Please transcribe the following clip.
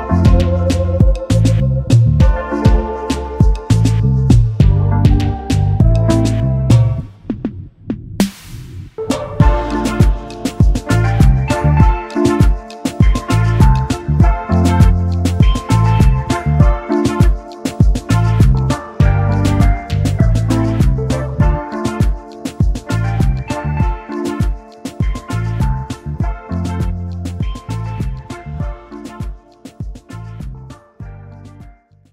(no speech)